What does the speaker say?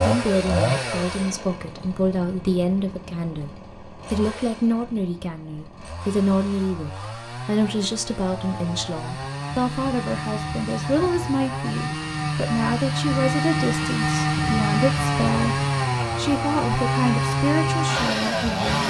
One birdie felt in his pocket and pulled out the end of a candle. It looked like an ordinary candle, with an ordinary wick, and it was just about an inch long. Thou thought of her husband as little as might be, but now that she was at a distance, beyond its spell, she thought with a kind of spiritual shudder of